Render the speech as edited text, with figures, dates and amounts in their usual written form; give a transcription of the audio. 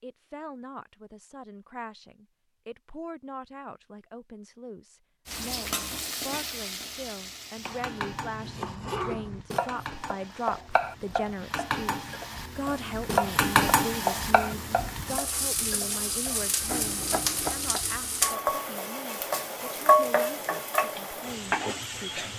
It fell not with a sudden crashing, it poured not out like open sluice, nay, sparkling still, and redly flashing, rained drop by drop the generous dew. God help me in my grievous mood, God help me in my inward pain, I cannot ask for pity of me, which has no license to complain.